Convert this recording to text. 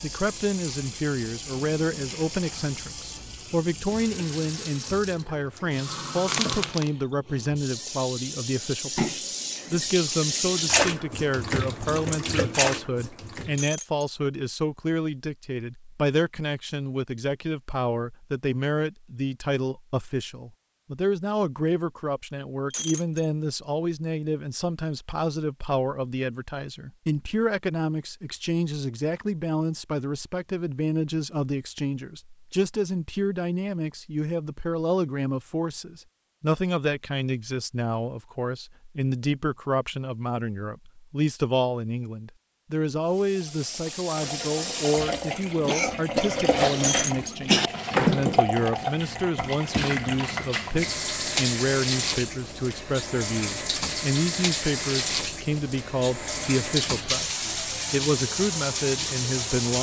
The crept in as inferiors, or rather as open eccentrics. For Victorian England and Third Empire France falsely proclaimed the representative quality of the official press. This gives them so distinct a character of parliamentary falsehood, and that falsehood is so clearly dictated by their connection with executive power that they merit the title official. But there is now a graver corruption at work even than this always negative and sometimes positive power of the advertiser. In pure economics, exchange is exactly balanced by the respective advantages of the exchangers. Just as in pure dynamics, you have the parallelogram of forces. Nothing of that kind exists now, of course, in the deeper corruption of modern Europe, least of all in England. There is always the psychological, or, if you will, artistic element in exchange. In continental Europe, ministers once made use of picked and rare newspapers to express their views, and these newspapers came to be called the official press. It was a crude method and has been long